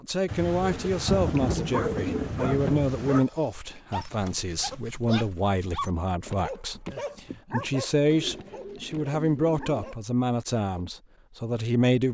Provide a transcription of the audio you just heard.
Taken a wife to yourself, Master Geoffrey, though you would know that women oft have fancies which wander widely from hard facts. And she says she would have him brought up as a man-at-arms, so that he may do